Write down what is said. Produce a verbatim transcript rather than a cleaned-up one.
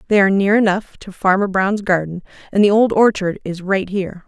They are near enough to Farmer Brown's garden, and the old orchard is right here.